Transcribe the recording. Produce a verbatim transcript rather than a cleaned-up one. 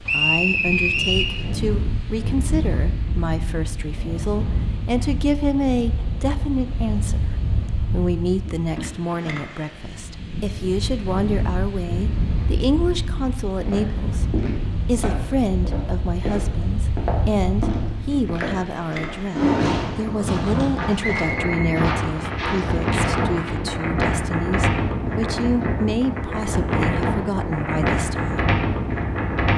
I undertake to reconsider my first refusal and to give him a definite answer when we meet the next morning at breakfast. If you should wander our way, the English consul at Naples is a friend of my husband's, and he will have our address. There was a little introductory narrative prefixed to the two destinies, which you may possibly have forgotten by this time.